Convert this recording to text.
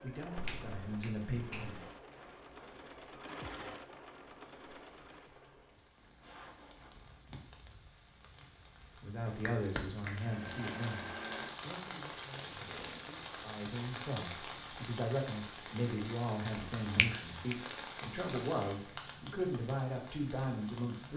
Bedankfans in a big way. Without the others, it was on hand to see it now. By his own self, because I reckon maybe we all had the same notion. The trouble was, you couldn't divide up 2 diamonds amongst 3.